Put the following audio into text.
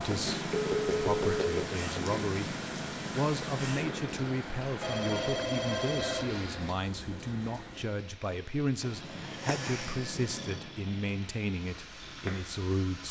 This property is robbery was of a nature to repel from your book even those serious minds who do not judge by appearances, had they persisted in maintaining it in its roots.